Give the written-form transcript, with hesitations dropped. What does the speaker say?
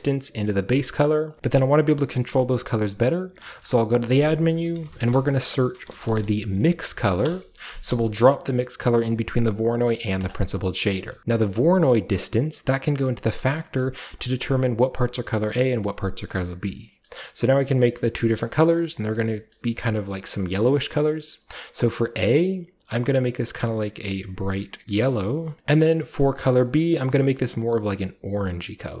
into the base color, but then I want to be able to control those colors better. So I'll go to the add menu and we're going to search for the mix color. So we'll drop the mix color in between the Voronoi and the principled shader. Now the Voronoi distance, that can go into the factor to determine what parts are color A and what parts are color B. So now I can make the two different colors and they're going to be kind of like some yellowish colors. So for A, I'm going to make this kind of like a bright yellow. And then for color B, I'm going to make this more of like an orangey color.